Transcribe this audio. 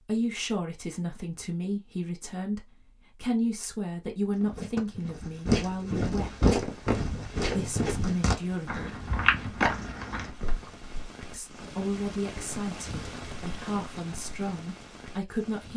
"Are you sure it is nothing to me?" he returned. "Can you swear that you were not thinking of me while you wept?" This was unendurable. Already excited and half unstrung, I could not